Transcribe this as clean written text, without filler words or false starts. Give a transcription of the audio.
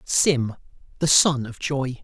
Sim, the son of Joy.